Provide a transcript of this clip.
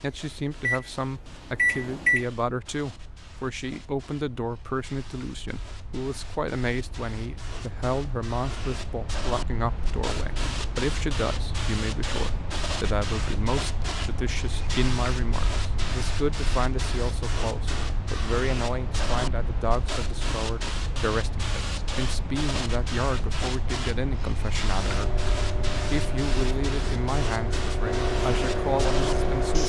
Yet she seemed to have some activity about her too, for she opened the door personally to Lucian, who was quite amazed when he beheld her monstrous bulk blocking up the doorway. But if she does, you may be sure that I will be most judicious in my remarks. It is good to find the seal so close, but very annoying to find that the dogs have discovered their resting place, since being in that yard before we could get any confession out of her. If you will leave it in my hands, Frey, I shall call on Mrs. Bensu